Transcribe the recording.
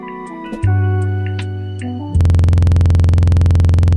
(no speech)